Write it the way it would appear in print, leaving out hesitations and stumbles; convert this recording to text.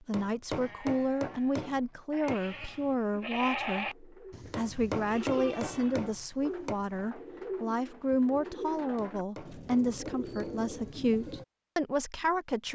The nights were cooler, and we had clearer, purer water. As we gradually ascended the sweet water, life grew more tolerable and discomfort less acute. It was caricatured